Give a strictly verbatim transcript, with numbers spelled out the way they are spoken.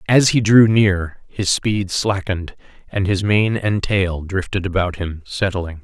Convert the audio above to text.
As he drew near, his speed slackened, and his mane and tail drifted about him, settling.